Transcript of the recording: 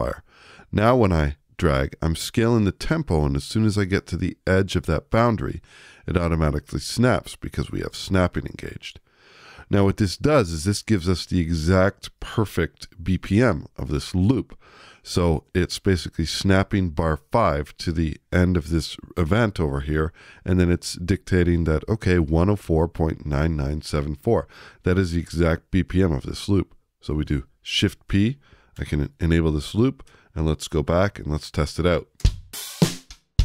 amplifier. Now when I drag, I'm scaling the tempo, and as soon as I get to the edge of that boundary, it automatically snaps because we have snapping engaged. Now what this does is this gives us the exact perfect BPM of this loop. So it's basically snapping bar 5 to the end of this event over here, and then it's dictating that, okay, 104.9974. That is the exact BPM of this loop. So we do Shift P, I can enable this loop, and let's go back and let's test it out.